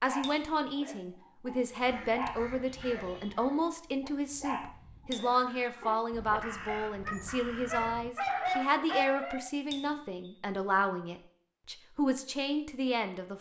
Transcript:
As he went on eating, with his head bent over the table and almost into his soup, his long hair falling about his bowl and concealing his eyes, he had the air of perceiving nothing and allowing it, who was chained to the end of the